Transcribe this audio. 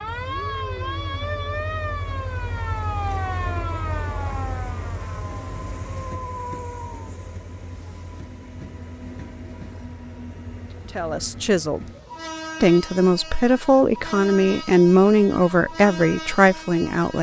Tellus chiseled, to the most pitiful economy and moaning over every trifling outlay.